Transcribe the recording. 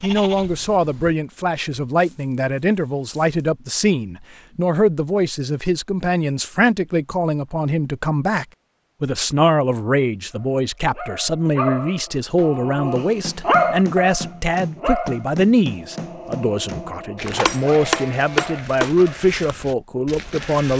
He no longer saw the brilliant flashes of lightning that at intervals lighted up the scene, nor heard the voices of his companions frantically calling upon him to come back. With a snarl of rage, the boy's captor suddenly released his hold around the waist and grasped Tad quickly by the knees. A dozen cottages at most, inhabited by rude fisher folk who looked upon the